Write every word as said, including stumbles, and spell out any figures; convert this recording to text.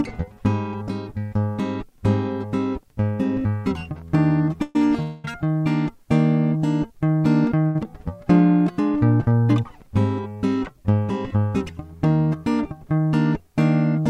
(no speech)